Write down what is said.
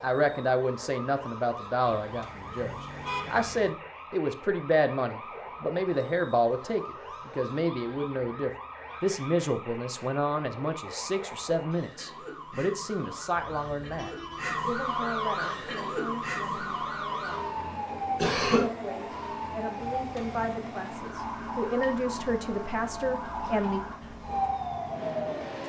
I reckoned I wouldn't say nothing about the dollar I got from the judge. I said it was pretty bad money, but maybe the hairball would take it, because maybe it wouldn't know the difference. This miserableness went on as much as 6 or 7 minutes, but it seemed a sight longer than that. Give her a letter and a belief in Bible classes, who introduced her to the pastor and the